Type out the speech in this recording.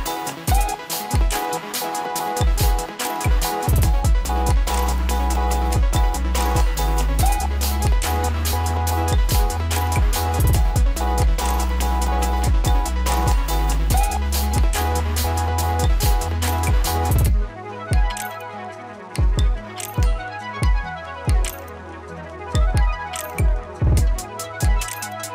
(no speech)